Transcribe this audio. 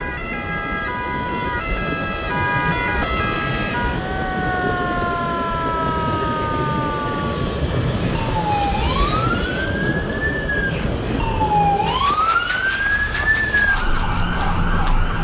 (no speech)